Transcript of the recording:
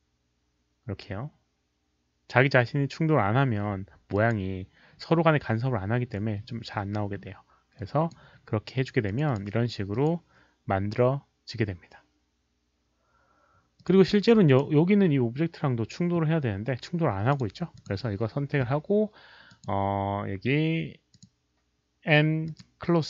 이렇게요. 자기 자신이 충돌 안 하면 모양이 서로 간에 간섭을 안 하기 때문에 좀 잘 안 나오게 돼요. 그래서 그렇게 해주게 되면 이런 식으로 만들어지게 됩니다. 그리고 실제로는 여기는 이 오브젝트랑도 충돌을 해야 되는데 충돌 안 하고 있죠. 그래서 이거 선택을 하고 여기 and close